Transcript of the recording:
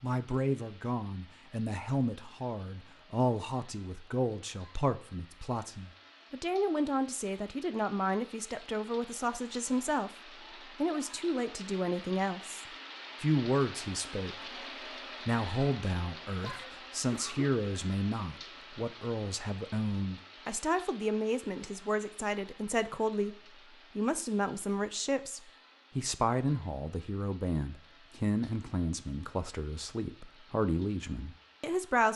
My brave are gone, and the helmet hard, all haughty with gold, shall part from its platen. But Daniel went on to say that he did not mind if he stepped over with the sausages himself, and it was too late to do anything else. Few words he spake. Now hold thou, earth, since heroes may not, what earls have owned. I stifled the amazement his words excited, and said coldly, You must have met with some rich ships. He spied in hall the hero band, kin and clansmen clustered asleep, hardy liegemen. His brows